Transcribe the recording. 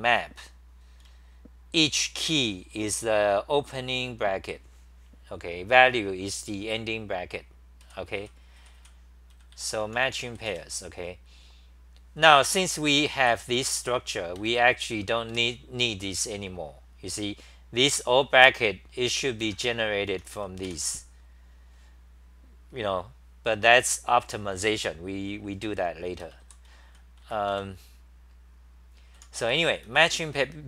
map, each key is the opening bracket, okay, value is the ending bracket, okay. So matching pairs, okay. Now since we have this structure, we actually don't need this anymore. You see, this O bracket, it should be generated from this, you know, but that's optimization. We do that later. So anyway, matching